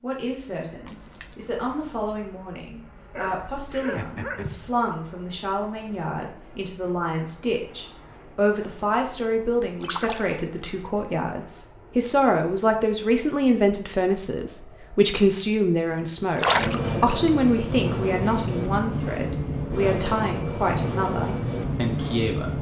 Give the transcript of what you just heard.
What is certain is that on the following morning, our postilion was flung from the Charlemagne yard into the Lion's Ditch, over the 5-storey building which separated the 2 courtyards. His sorrow was like those recently invented furnaces, which consume their own smoke. Often when we think we are knotting one thread, we are tying quite another. And Kiev.